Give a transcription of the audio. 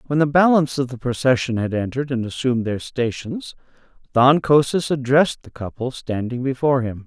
When the balance of the procession had entered and assumed their stations, Don Cosus addressed the couple standing before him.